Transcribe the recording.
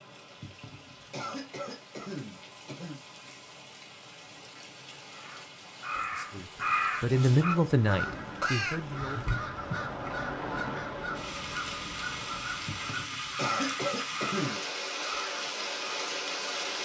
But in the middle of the night, he heard the old...